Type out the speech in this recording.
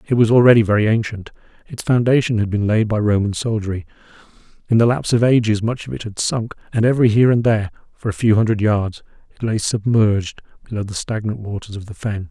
It was already very ancient. Its foundation had been laid by Roman soldiery. In the lapse of ages much of it had sunk, and every here and there, for a few hundred yards, it lay submerged below the stagnant waters of the fen.